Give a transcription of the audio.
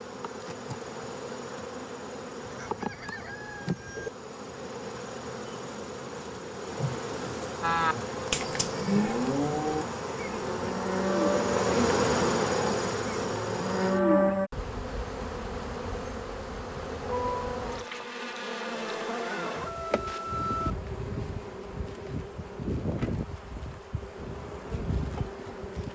(no speech)